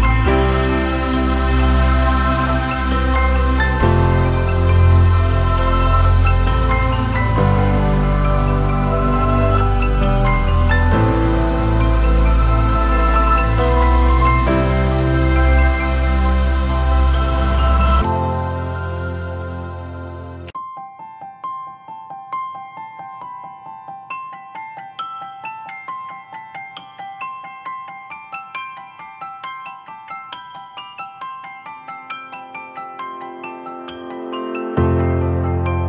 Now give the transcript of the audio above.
(no speech)